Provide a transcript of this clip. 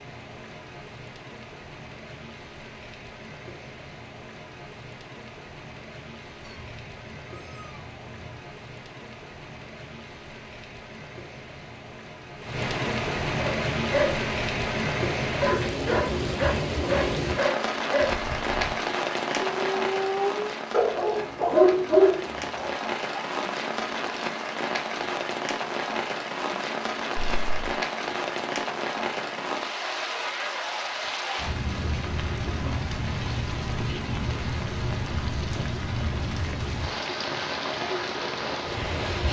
(no speech)